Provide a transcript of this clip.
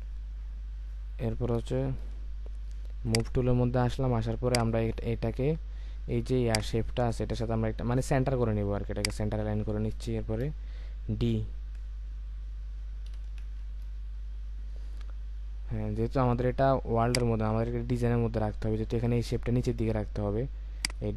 এরপর হচ্ছে মুভ টুলের মধ্যে আসলাম, আসার পরে আমরা এটাকে এই যে শেপটা আছে এটার সাথে আমরা একটা মানে সেন্টার করে নিব আর কি, এটাকে সেন্টার লাইন করে নিচ্ছি। এরপরে ডি, হ্যাঁ যেহেতু আমাদের এটা ওয়ার্ল্ডের মধ্যে আমাদেরকে ডিজাইনের মধ্যে রাখতে হবে, যেহেতু এখানে এই শেপটা নিচের দিকে রাখতে হবে, এই